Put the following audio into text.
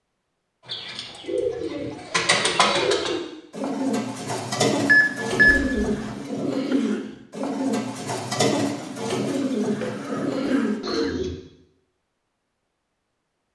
(no speech)